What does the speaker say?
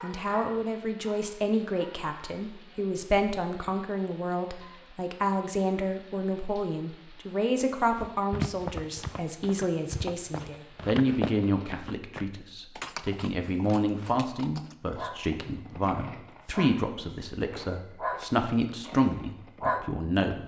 and how it would have rejoiced any great captain, who was bent on conquering the world, like Alexander or Napoleon, to raise a crop of armed soldiers as easily as Jason did. Then you begin your Catholic treatise, taking every morning fasting, first shaking the vial, 3 drops of this elixir, snuffing it strongly up your nose.